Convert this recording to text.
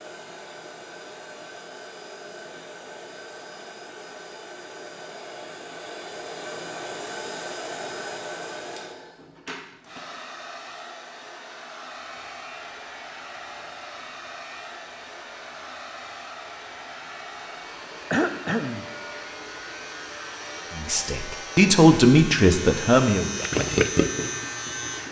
He told Demetrius that Hermia